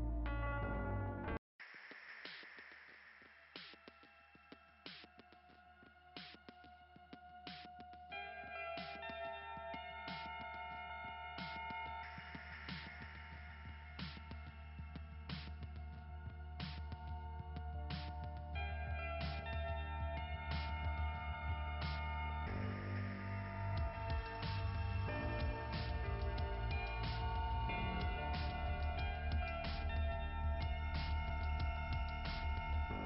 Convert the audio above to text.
(no speech)